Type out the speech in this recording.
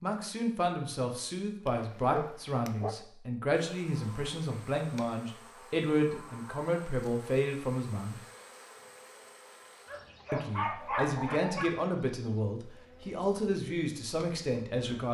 Mark soon found himself soothed by his bright surroundings, and gradually his impressions of Blancmange, Edward, and Comrade Prebble faded from his mind. As he began to get on a bit in the world, he altered his views to some extent as regards